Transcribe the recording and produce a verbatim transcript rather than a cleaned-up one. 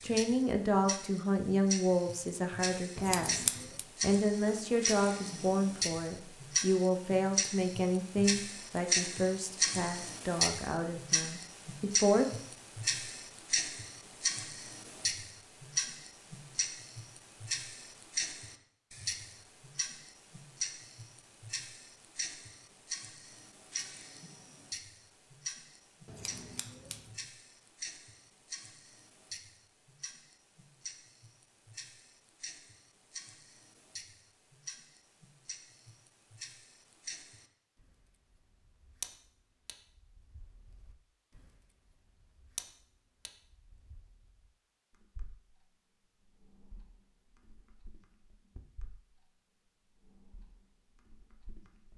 Training a dog to hunt young wolves is a harder task, and unless your dog is born for it, you will fail to make anything like your first pack dog out of him. Report?